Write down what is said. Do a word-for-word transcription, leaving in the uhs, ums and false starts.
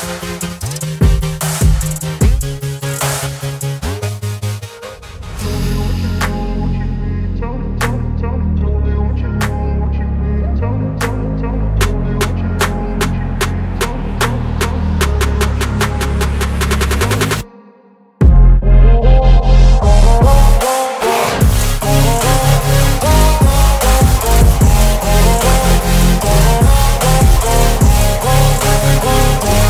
(no speech)